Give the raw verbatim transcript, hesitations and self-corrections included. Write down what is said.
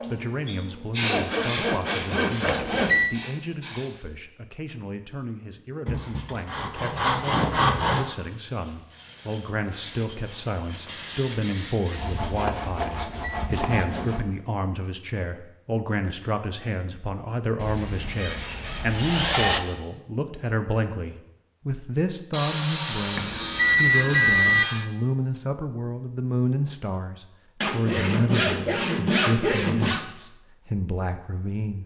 The geraniums bloom in front blossoms. The aged goldfish occasionally turning his iridescent flanks to catch the sunlight of the setting sun. Old Grannis still kept silence, still bending forward with wide eyes, his hands gripping the arms of his chair. Old Grannis dropped his hands upon either arm of his chair, and leaning forward a little, looked at her blankly. With this thought in his brain, he rode down from the luminous upper world of the moon and stars toward the netherworld of drifting mists and black ravines.